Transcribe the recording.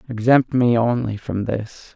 Exempt me only from this.